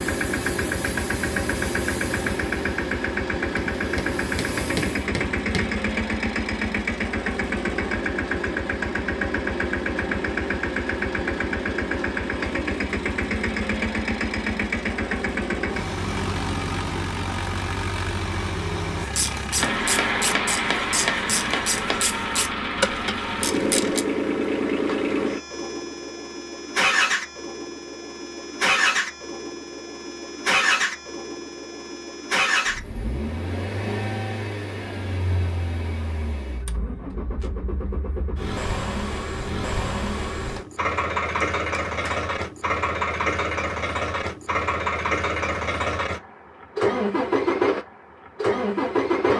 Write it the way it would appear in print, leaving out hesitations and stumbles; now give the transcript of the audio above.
(no speech)